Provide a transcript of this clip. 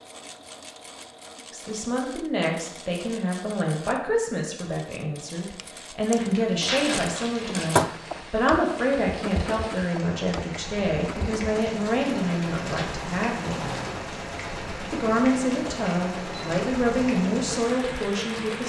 This month and next, they can have the lamp by Christmas, Rebecca answered, and they can get a shade by summertime. But I'm afraid I can't help very much after today, because my Aunt Miranda may not like to have me. The garments in the tub, lightly rubbing the more soiled portions with the